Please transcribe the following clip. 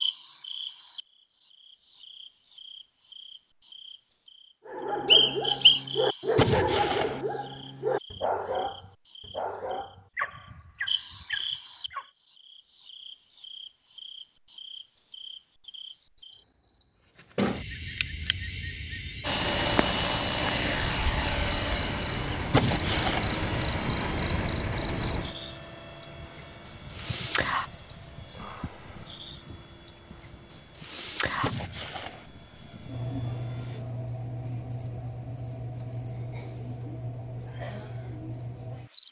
(no speech)